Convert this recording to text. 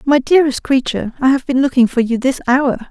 My dearest creature, I have been looking for you this hour.